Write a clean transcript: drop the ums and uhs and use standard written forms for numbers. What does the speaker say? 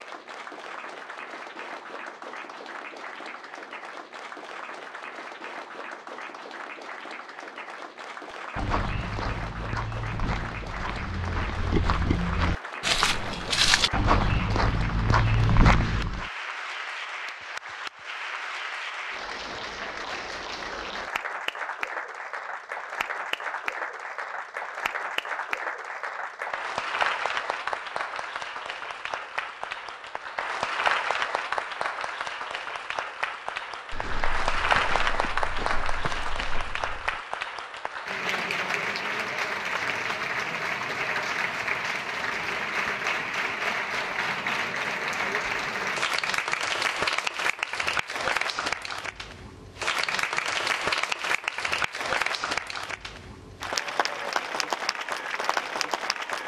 (no speech)